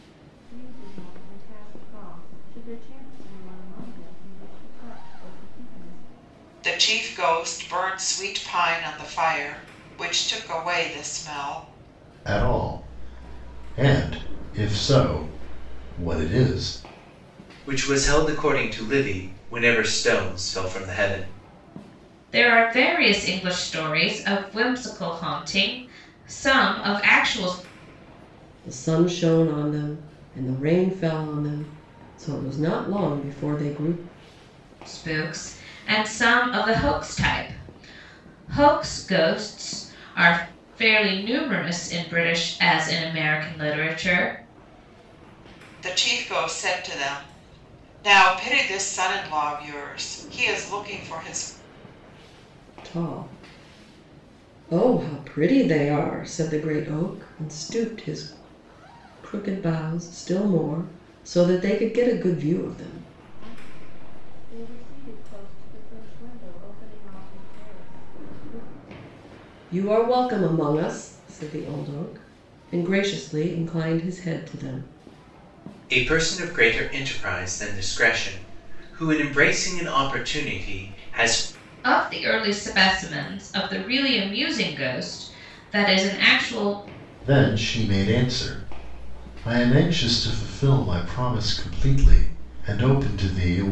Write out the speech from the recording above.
Music and cast across. Should there chance to be one among them who wish to touch or to keep in this? The chief ghost burned sweet pine on the fire, which took away the smell. At all. And, if so, what it is. Which was held according to Livy whenever stones fell from the heaven. There are various English stories of whimsical haunting, some of actual. The sun shone on them, and the rain fell on them, so it was not long before they grew spooks, and some of the hoax type. Hoax ghosts are fairly numerous in British as in American literature. The chief ghost said to them, "Now pity this son-in-law of yours. He is looking for his..." Tall. "Oh, how pretty they are," said the great oak, and stooped his crooked boughs still more, so that they could get a good view of them. They were seated close to the French window opening off the terrace. "You are welcome among us," said the old oak, and graciously inclined his head to them. A person of greater enterprise than discretion, who in embracing an opportunity has... Of the early specimens of the really amusing ghost, that is an actual... Then she made answer, "I am anxious to fulfill my promise completely, and open to thee a